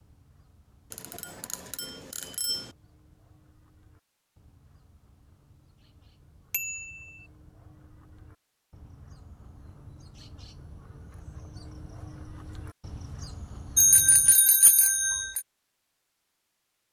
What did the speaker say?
(no speech)